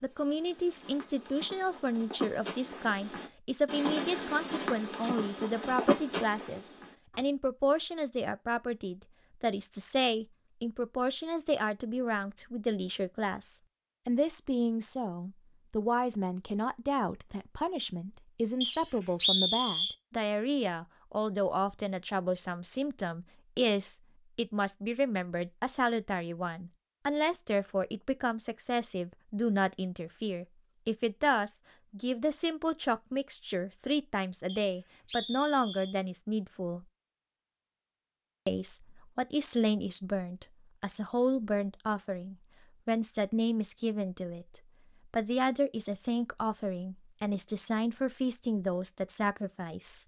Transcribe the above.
The community's institutional furniture of this kind is of immediate consequence only to the propertied classes, and in proportion as they are propertied, that is to say, in proportion as they are to be ranked with the leisure class. And this being so, the wise man cannot doubt that punishment is inseparable from the bad. Diarrhea, although often a troublesome symptom, is, it must be remembered, a salutary one. Unless therefore it becomes excessive, do not interfere. If it does, give the simple chalk mixture 3 times a day, but no longer than is needful. What is slain is burnt, as a whole burnt offering, whence that name is given to it. But the other is a thank offering, and is designed for feasting those that sacrifice.